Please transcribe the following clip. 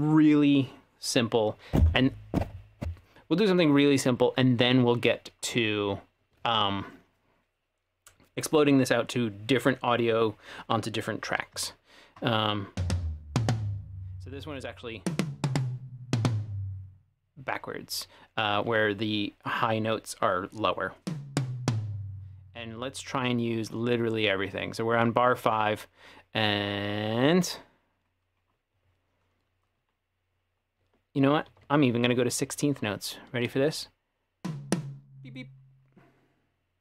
really simple, and we'll do something really simple, and then we'll get to exploding this out to different audio onto different tracks. So this one is actually backwards, where the high notes are lower. And let's try and use literally everything. So we're on bar 5, and you know what? I'm even gonna go to 16th notes. Ready for this? Beep, beep.